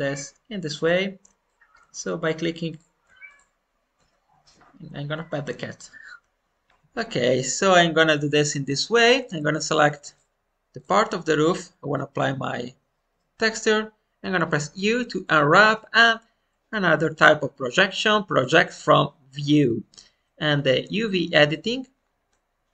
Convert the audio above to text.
this in this way. So by clicking, I'm gonna pet the cat. Okay, so I'm gonna do this in this way. I'm gonna select the part of the roof. I wanna apply my texture. I'm gonna press U to unwrap, and another type of projection, project from view. And the UV editing,